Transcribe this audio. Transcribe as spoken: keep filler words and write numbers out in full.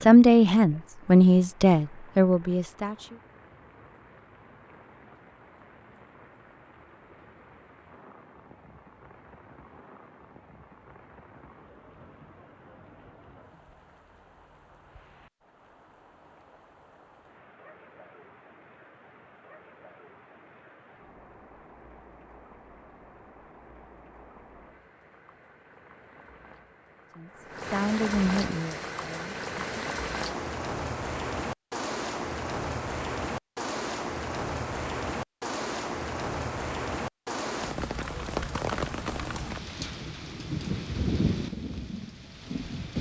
Some day hence, when he is dead, there will be a statue. Sound is in her ear.